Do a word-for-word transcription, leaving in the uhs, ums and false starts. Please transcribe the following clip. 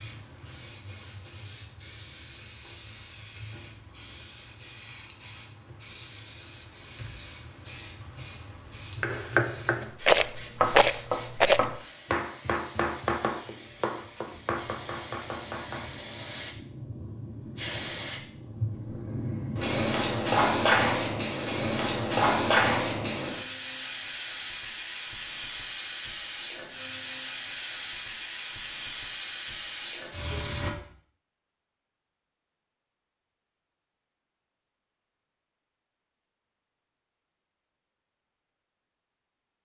(no speech)